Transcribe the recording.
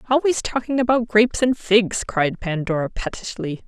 "Always talking about grapes and figs," cried Pandora pettishly.